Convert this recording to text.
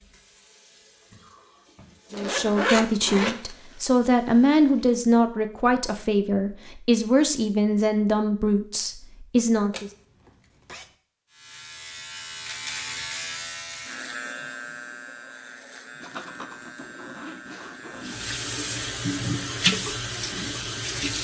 Show gratitude, so that a man who does not requite a favor is worse even than dumb brutes. Is not this?